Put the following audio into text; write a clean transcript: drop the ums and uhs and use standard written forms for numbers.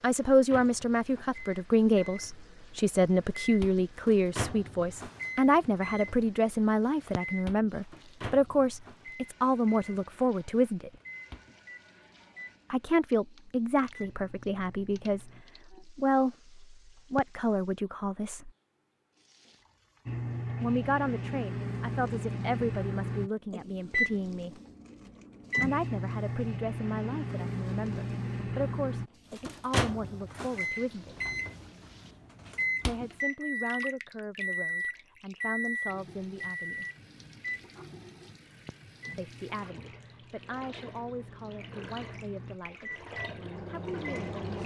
"I suppose you are Mr. Matthew Cuthbert of Green Gables," she said in a peculiarly clear, sweet voice. "And I've never had a pretty dress in my life that I can remember. But of course, it's all the more to look forward to, isn't it? I can't feel exactly perfectly happy because, well, what color would you call this?" When we got on the train, I felt as if everybody must be looking at me and pitying me. And I've never had a pretty dress in my life that I can remember. But of course, it's all the more to look forward to, isn't it? They had simply rounded a curve in the road and found themselves in the avenue. It's the avenue, but I shall always call it the White Way of Delight. Have we really